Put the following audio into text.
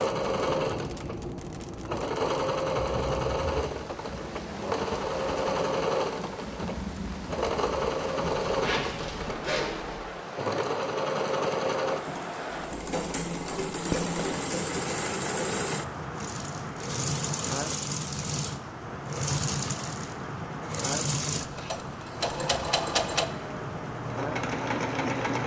(no speech)